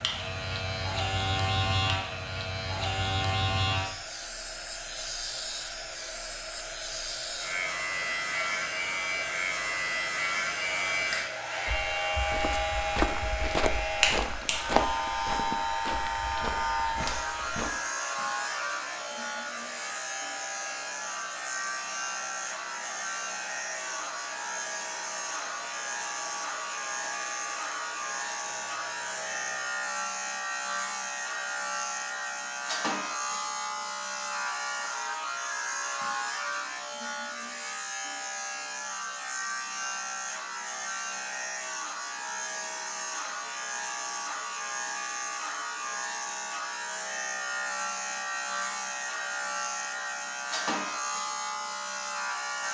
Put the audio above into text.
(no speech)